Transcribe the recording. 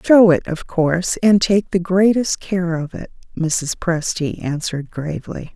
"Throw it, of course, and take the greatest care of it," Mrs. Presty answered gravely.